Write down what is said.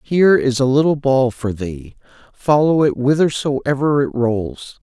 Here is a little ball for thee. Follow it whithersoever it rolls.